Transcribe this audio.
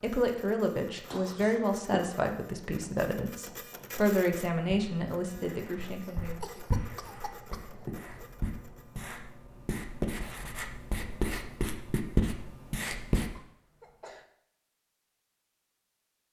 Ippolit Kirillovich was very well satisfied with this piece of evidence. Further examination elicited that Grushenko knew.